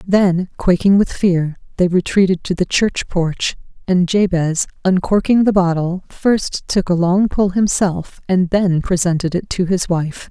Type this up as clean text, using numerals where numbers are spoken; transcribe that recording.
Then, quaking with fear, they retreated to the church porch, and Jabez, uncorking the bottle, first took a long pull himself and then presented it to his wife.